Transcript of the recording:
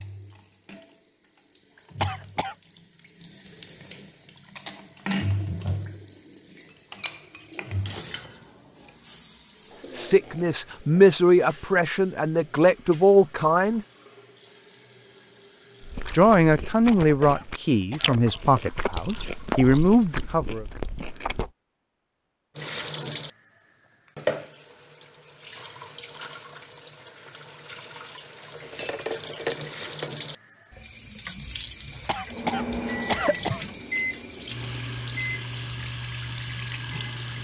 Sickness, misery, oppression, and neglect of all kind? Drawing a cunningly wrought key from his pocket pouch, he removed the cover of it.